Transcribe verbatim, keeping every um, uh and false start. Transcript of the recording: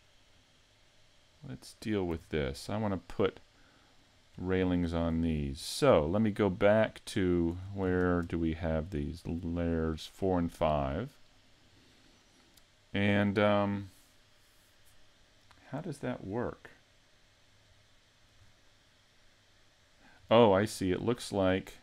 let's deal with this. I want to put railings on these. So let me go back to where do we have these layers four and five. And um, how does that work? Oh, I see. It looks like